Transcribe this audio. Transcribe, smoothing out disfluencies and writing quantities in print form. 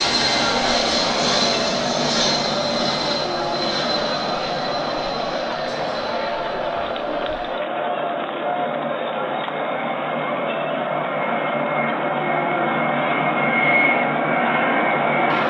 (no speech)